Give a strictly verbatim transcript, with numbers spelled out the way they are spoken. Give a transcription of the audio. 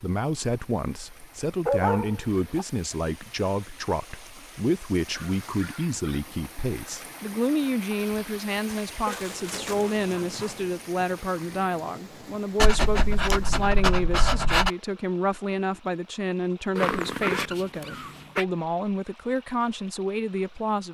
The mouse at once settled down into a businesslike jog-trot, with which we could easily keep pace. The gloomy Eugene, with his hands in his pockets, had strolled in and assisted at the latter part of the dialogue. When the boy spoke these words slightingly of his sister, he took him roughly enough by the chin and turned up his face to look at it. Told them all, and with a clear conscience awaited the applause of